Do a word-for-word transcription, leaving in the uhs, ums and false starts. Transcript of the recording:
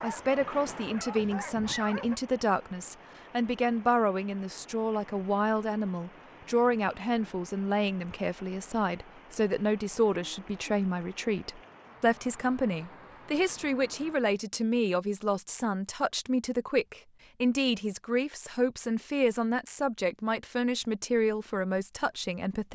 I sped across the intervening sunshine into the darkness and began burrowing in the straw like a wild animal, drawing out handfuls and laying them carefully aside, so that no disorder should betray my retreat. Left his company. The history which he related to me of his lost son touched me to the quick. Indeed, his griefs, hopes, and fears on that subject might furnish material for a most touching and pathetic